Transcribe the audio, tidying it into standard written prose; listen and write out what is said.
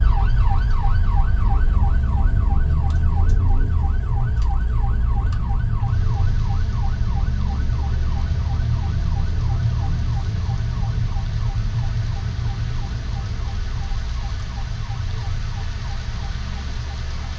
(no speech)